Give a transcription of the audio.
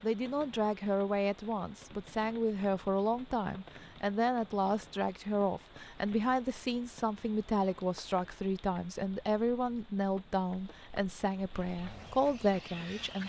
They did not drag her away at once, but sang with her for a long time, and then at last dragged her off, and behind the scenes something metallic was struck 3 times, and everyone knelt down and sang a prayer, called their carriage, and